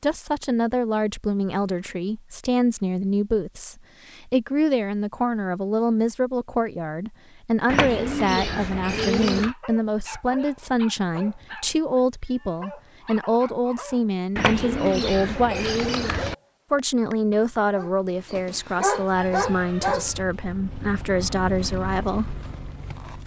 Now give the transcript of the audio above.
Just such another large blooming elder tree stands near the New Booths. It grew there in the corner of a little miserable courtyard, and under it sat of an afternoon, in the most splendid sunshine, 2 old people, an old seaman and his old wife. Fortunately, no thought of worldly affairs crossed the latter's mind to disturb him after his daughter's arrival.